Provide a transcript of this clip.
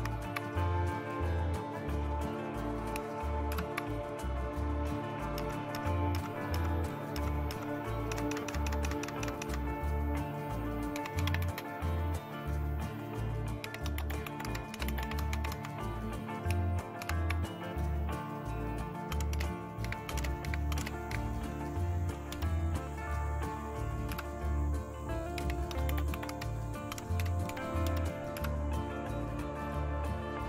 (no speech)